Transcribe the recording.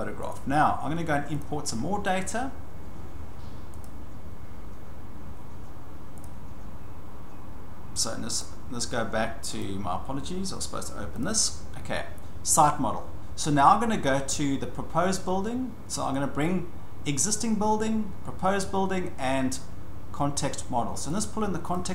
photograph. Now I'm going to go and import some more data. So let's go back to, my apologies, I was supposed to open this. Okay, site model. So now I'm going to go to the proposed building. So I'm going to bring existing building, proposed building, and context model. So let's pull in the context